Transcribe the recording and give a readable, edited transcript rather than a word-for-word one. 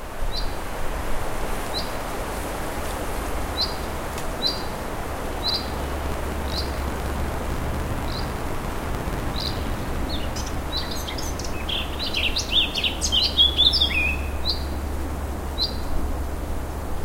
(no speech)